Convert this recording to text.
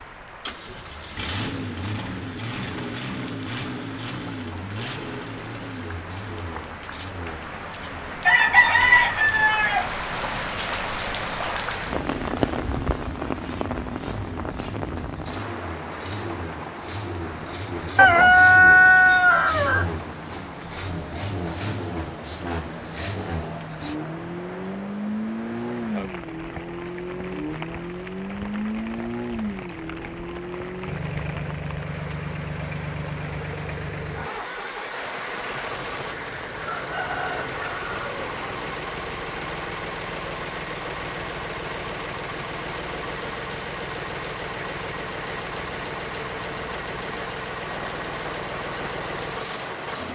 (no speech)